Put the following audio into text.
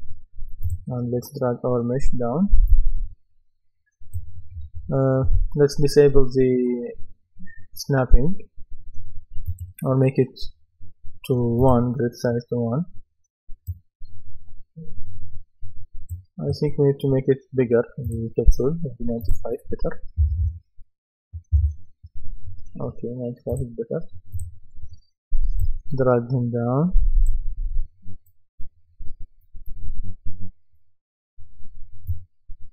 and let's drag our mesh down. Let's disable the snapping or make it to 1, grid size to 1. I think we need to make it bigger, the pixel, maybe 95 better. Okay, 95 is better. Drag him down.